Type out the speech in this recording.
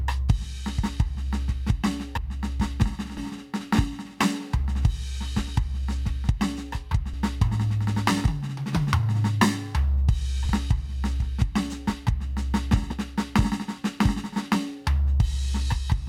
(no speech)